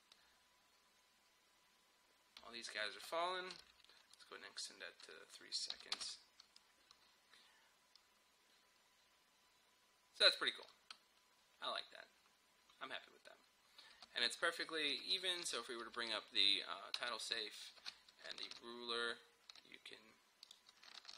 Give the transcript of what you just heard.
All these guys are falling. Let's go ahead and extend that to 3 seconds. So that's pretty cool. I like that. I'm happy with that. And it's perfectly even, so if we were to bring up the title safe and the ruler, you can